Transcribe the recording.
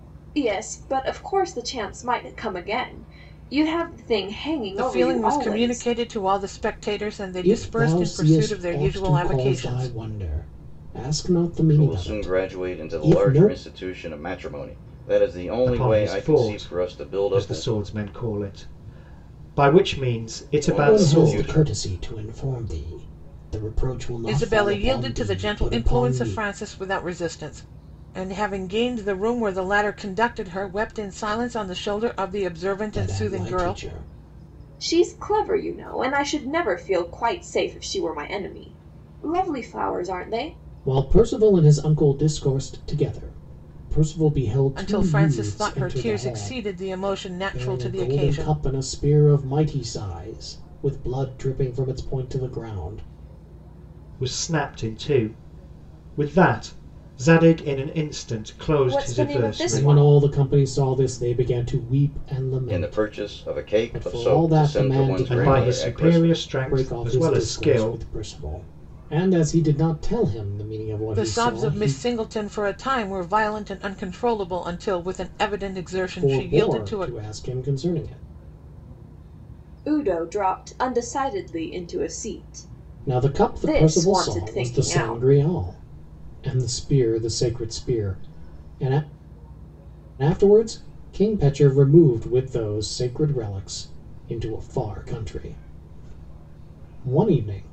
Yes, but of course the chance might come again. You'd have the thing hanging over you always. The feeling was communicated to all the spectators, and they dispersed in pursuit of their usual avocations. Thy wonder. Ask not the meaning of it. We'll soon graduate into the larger institution of matrimony. That is the only way I can see for us to build up, as the swordsmen call it. By which means it's about swords. The courtesy to inform thee. The reproach will not. Isabella yielded to the gentle influence of Francis without resistance, and having gained the room where the latter conducted her, wept in silence on the shoulder of the observant and soothing girl. She's clever, you know, and I should never feel quite safe if she were my enemy. Lovely flowers, aren't they? While Percival and his uncle discoursed together, Percival beheld until Francis thought her tears exceeded the emotion natural to the occasion. A golden cup and a spear of mighty size, with blood dripping from its point to the ground, was snapped in two. With that, Zadig in an instant closed his adversary. And when all the company saw this, they began to weep and lament. In the purchase of a cake of soap to send to one's grandmother, and by his superior strength as well as skill, and as he did not tell him the meaning of what he saw, the sobs of Miss Singleton for a time were violent and uncontrollable until, with an evident exertion, she yielded to ask him concerning it. Udo dropped undecidedly into a seat. Now the cup that Percival saw was the Sangreal, and the spear the sacred spear, and afterwards King Pecher removed with those sacred relics into a far country. One evening,